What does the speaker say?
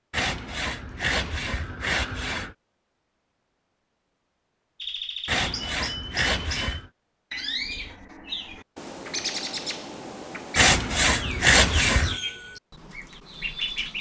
(no speech)